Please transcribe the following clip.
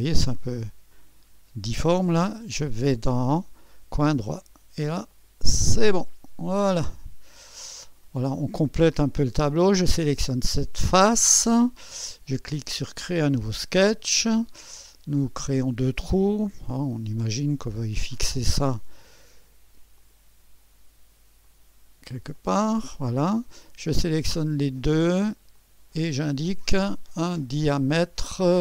Vous voyez, c'est un peu difforme là. Je vais dans coin droit. Et là, c'est bon. Voilà. Voilà, on complète un peu le tableau. Je sélectionne cette face. Je clique sur créer un nouveau sketch. Nous créons 2 trous. On imagine qu'on va y fixer ça quelque part. Voilà. Je sélectionne les 2 et j'indique un diamètre